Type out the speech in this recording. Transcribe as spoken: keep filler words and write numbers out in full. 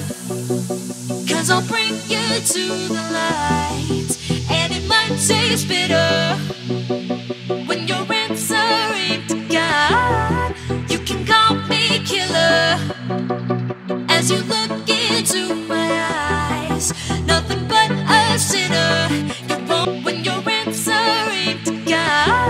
'Cause I'll bring you to the light, and it might taste bitter when your answer ain't to God. You can call me killer. As you look into my eyes, nothing but a sinner. You won't when your answer ain't to God.